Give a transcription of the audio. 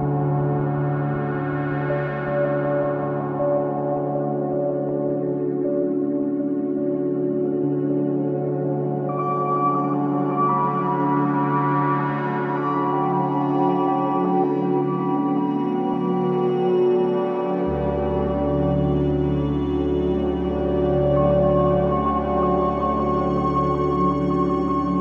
(no speech)